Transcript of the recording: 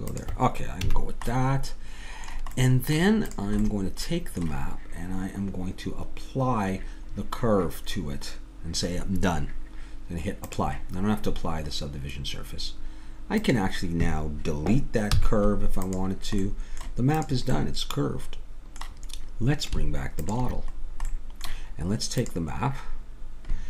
go there. Okay, I can go with that. And then I'm going to take the map and I am going to apply the curve to it and say I'm done. I'm going to hit apply. I don't have to apply the subdivision surface. I can actually now delete that curve if I wanted to. The map is done. It's curved. Let's bring back the bottle. And let's take the map